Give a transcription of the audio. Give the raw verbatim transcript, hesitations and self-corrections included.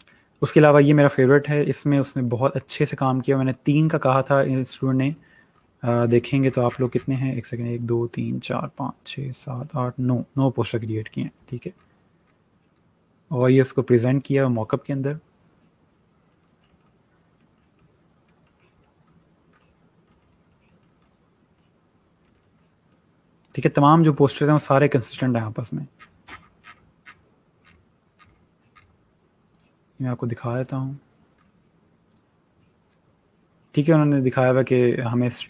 उसके अलावा ये मेरा फेवरेट है, इसमें उसने बहुत अच्छे से काम किया। मैंने तीन का कहा था स्टूडेंट ने, आ, देखेंगे तो आप लोग कितने हैं, एक सेकंड, एक दो तीन चार पाँच छः सात आठ नौ नौ पोस्टर क्रिएट किए हैं, ठीक है। और ये उसको प्रेजेंट किया मॉकअप के अंदर। ठीक है, तमाम जो पोस्टर्स हैं वो सारे कंसिस्टेंट हैं आपस में। मैं आपको दिखा देता हूँ। ठीक है, उन्होंने दिखाया हुआ कि हमें